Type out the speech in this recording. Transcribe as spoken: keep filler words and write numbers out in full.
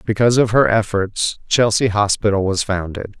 Because of her efforts, Chelsea Hospital was founded.